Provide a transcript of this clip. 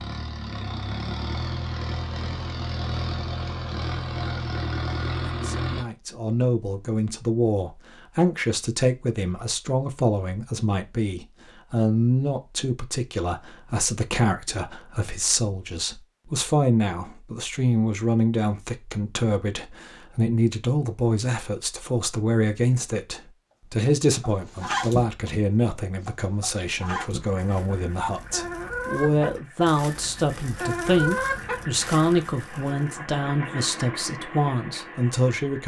Knight or noble going to the war, anxious to take with him as strong a following as might be, and not too particular as to the character of his soldiers. It was fine now, but the stream was running down thick and turbid, and it needed all the boy's efforts to force the wherry against it. To his disappointment, the lad could hear nothing of the conversation which was going on within the hut. Without stopping to think, Raskolnikov went down the steps at once. Until she recovered